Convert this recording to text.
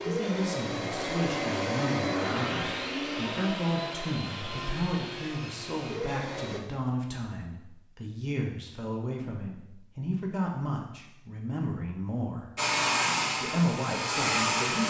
Isn't this something? Switch and running around. An earth-old tune with the power to carry the soul back to the dawn of time. The years fell away from him, and he forgot much, remembering more. To Emma White, saying that he